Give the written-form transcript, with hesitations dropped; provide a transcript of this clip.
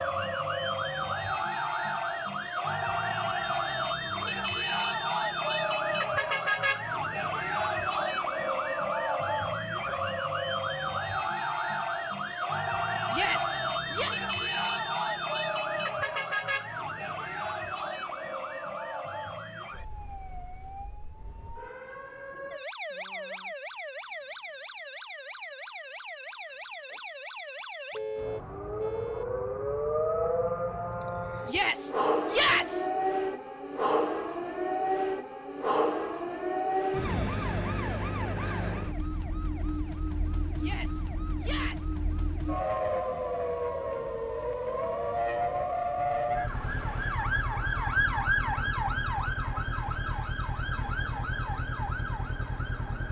Yes! Yeah! Yes! Yes! Yes! Yes!